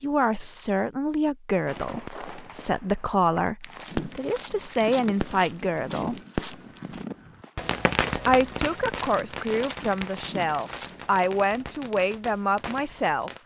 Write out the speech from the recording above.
"You are certainly a girdle," said the caller. "That is to say, an inside girdle." "I took a corkscrew from the shelf. I went to wake them up myself.